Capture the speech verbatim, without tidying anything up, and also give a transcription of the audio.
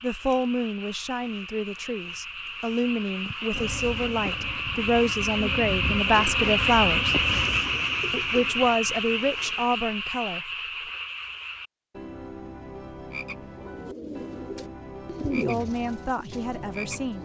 The full moon was shining through the trees, illumining with a silver light the roses on the grave and the basket of flowers, which was of a rich auburn color. The old man thought he had ever seen.